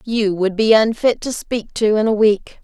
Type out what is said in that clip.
You would be unfit to speak to in a week.